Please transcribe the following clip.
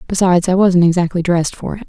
Besides, I wasn't exactly dressed for it.